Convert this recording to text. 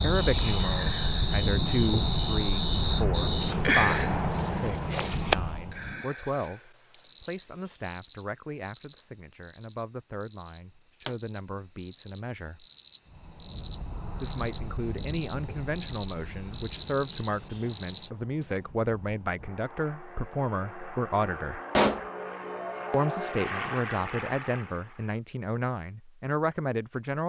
Arabic numerals, either 2, 3, 4, 5, 6, 9, or 12, placed on the staff directly after the signature and above the third line, show the number of beats in a measure. This might include any unconventional motion which serves to mark the movement of the music, whether made by conductor, performer, or auditor. Forms of statement were adopted at Denver in 1909 and are recommended for general